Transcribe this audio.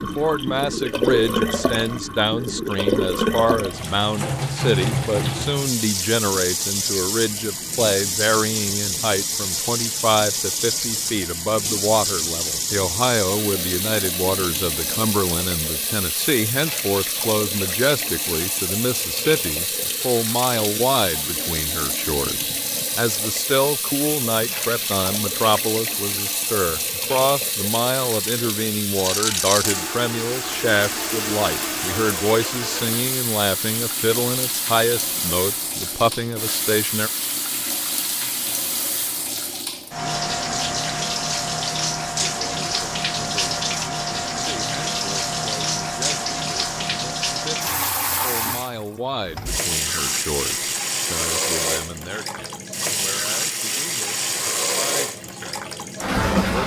Fort Massac Ridge extends downstream as far as Mound City, but soon degenerates into a ridge of clay varying in height from 25 to 50 feet above the water level. The Ohio, with the united waters of the Cumberland and the Tennessee, henceforth flows majestically to the Mississippi, a full mile wide between her shores. As the still, cool night crept on, Metropolis was astir. Across the mile of intervening water darted tremulous shafts of light. We heard voices singing and laughing, a fiddle in its highest notes, the puffing of a stationary... a mile wide between her shores. With them and their kids. Whereas the English